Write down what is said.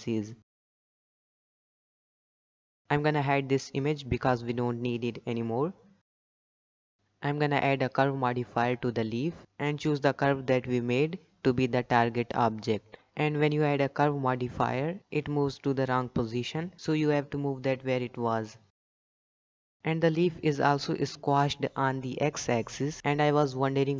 is. I'm gonna hide this image because we don't need it anymore. I'm gonna add a curve modifier to the leaf and choose the curve that we made to be the target object. And when you add a curve modifier, it moves to the wrong position, so you have to move that where it was. And the leaf is also squashed on the x-axis, and I was wondering